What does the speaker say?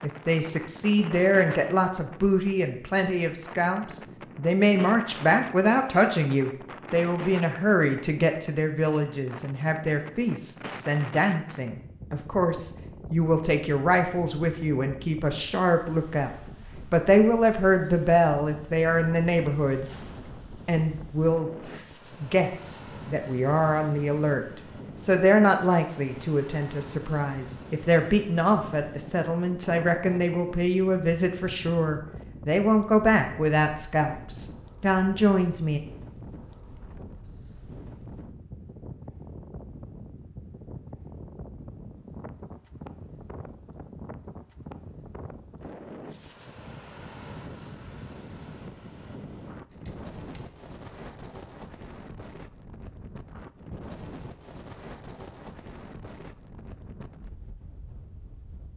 If they succeed there and get lots of booty and plenty of scalps, they may march back without touching you. They will be in a hurry to get to their villages and have their feasts and dancing. Of course, you will take your rifles with you and keep a sharp lookout. But they will have heard the bell if they are in the neighborhood, and will guess that we are on the alert. So they're not likely to attempt a surprise. If they're beaten off at the settlements, I reckon they will pay you a visit for sure. They won't go back without scalps. Don joins me.